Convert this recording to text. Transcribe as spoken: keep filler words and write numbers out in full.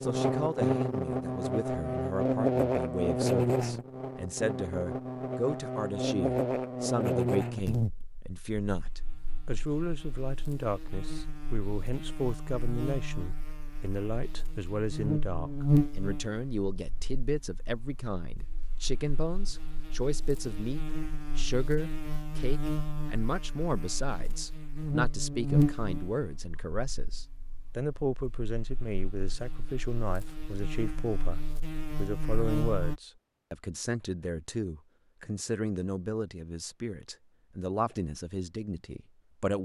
So she called a handmaid that was with her in her apartment by way of service, and said to her, Go to Ardashir, son of the great king, and fear not. As rulers of light and darkness, we will henceforth govern the nation, in the light as well as in the dark. In return, you will get tidbits of every kind, chicken bones, choice bits of meat, sugar, cake, and much more besides, not to speak of kind words and caresses. Then the pauper presented me with a sacrificial knife of the chief pauper, with the following words. I have consented thereto, considering the nobility of his spirit, and the loftiness of his dignity. But at